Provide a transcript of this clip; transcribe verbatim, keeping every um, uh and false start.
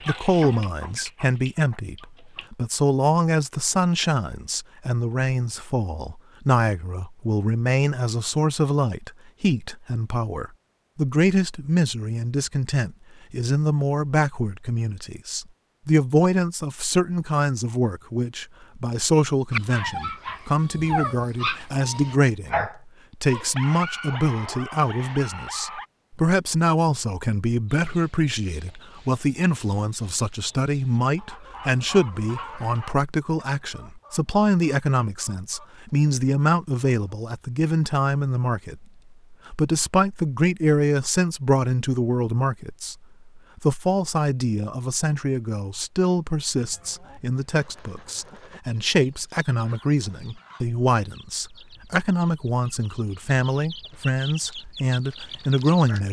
The coal mines can be emptied, but so long as the sun shines and the rains fall, Niagara will remain as a source of light, heat, and power. The greatest misery and discontent is in the more backward communities. The avoidance of certain kinds of work which, by social convention, come to be regarded as degrading, takes much ability out of business. Perhaps now also can be better appreciated what the influence of such a study might and should be on practical action. Supply in the economic sense means the amount available at the given time in the market. But despite the great area since brought into the world markets, the false idea of a century ago still persists in the textbooks and shapes economic reasoning. It widens. Economic wants include family, friends, and, in a growing measure,